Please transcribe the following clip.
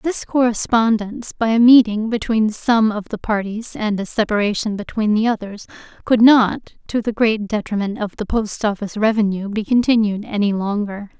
This correspondence, by a meeting between some of the parties and a separation between the others, could not, to the great detriment of the post office revenue, be continued any longer.